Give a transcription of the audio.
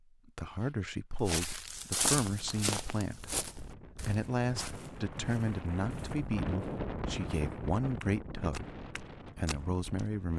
The harder she pulled, the firmer seemed the plant, and at last, determined not to be beaten, she gave one great tug, and the rosemary remained